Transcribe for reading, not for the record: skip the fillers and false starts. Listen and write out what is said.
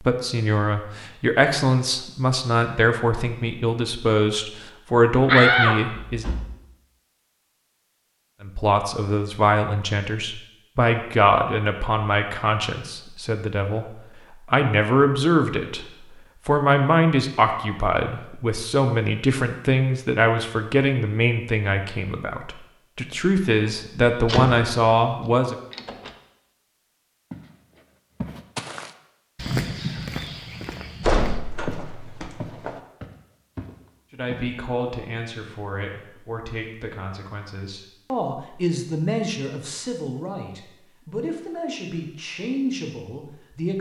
But, Signora, your excellence must not therefore think me ill-disposed, for a dolt like me is and plots of those vile enchanters. By God, and upon my conscience, said the devil, I never observed it, for my mind is occupied with so many different things that I was forgetting the main thing I came about. The truth is that the one I saw was Should I be called to answer for it, or take the consequences? Law is the measure of civil right, but if the measure be changeable, the